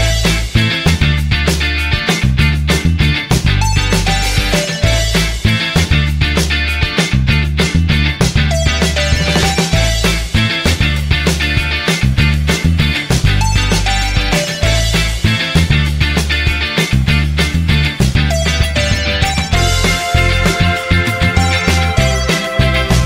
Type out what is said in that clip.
(no speech)